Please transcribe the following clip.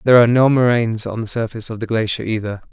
There are no moraines on the surface of the glacier either.